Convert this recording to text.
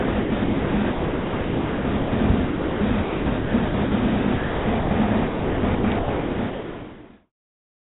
(no speech)